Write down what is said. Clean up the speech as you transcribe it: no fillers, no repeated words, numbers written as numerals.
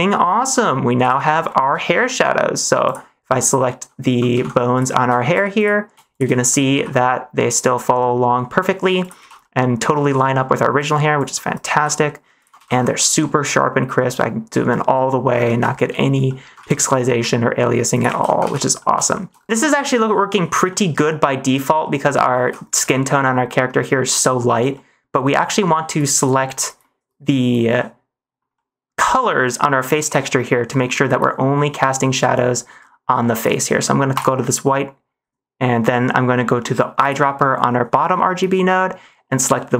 Awesome. We now have our hair shadows. So if I select the bones on our hair here, you're going to see that they still follow along perfectly and totally line up with our original hair, which is fantastic. And they're super sharp and crisp. I can zoom in all the way and not get any pixelization or aliasing at all, which is awesome. This is actually working pretty good by default because our skin tone on our character here is so light, but we actually want to select the colors on our face texture here to make sure that we're only casting shadows on the face here. So I'm going to go to this white, and then I'm going to go to the eyedropper on our bottom RGB node and select the